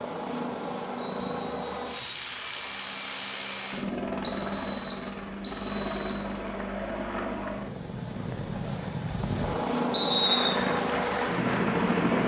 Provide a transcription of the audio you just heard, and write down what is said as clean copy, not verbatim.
(no speech)